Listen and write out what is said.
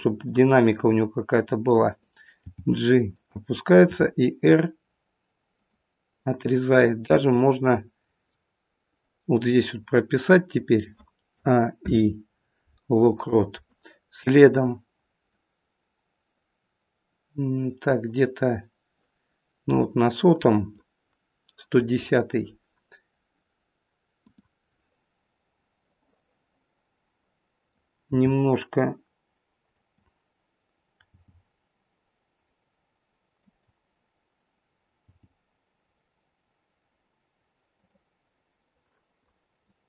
чтобы динамика у него какая-то была. G опускается и R отрезает. Даже можно вот здесь вот прописать теперь A и локрот. Следом так где-то ну вот на 100-м 110-й немножко